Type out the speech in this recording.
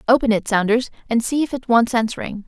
Open it, Sounders, and see if it wants answering.